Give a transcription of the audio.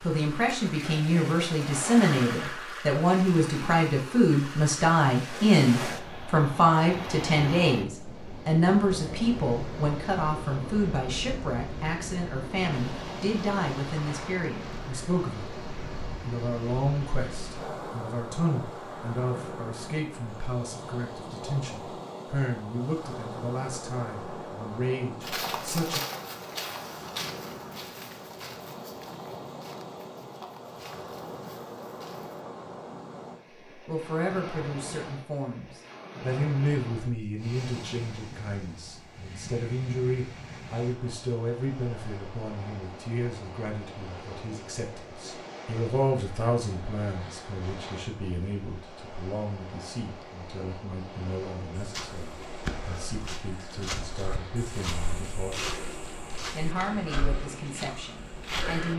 till the impression became universally disseminated that one who was deprived of food must die in from 5 to 10 days, and numbers of people, when cut off from food by shipwreck, accident, or famine, did die within this period. We spoke of it, and of our long quest, and of our tunnel, and of our escape from the Palace of Corrective Detention. Hearn, we looked at them for the last time, and rage, such a... will forever produce certain forms. Let him live with me in the interchange of kindness. Instead of injury, I would bestow every benefit upon him with tears of gratitude at his acceptance. He revolved 1,000 plans by which he should be enabled to prolong the deceit until it might be no longer necessary, and secretly to take his daughter with him on the port. In harmony with this conception, and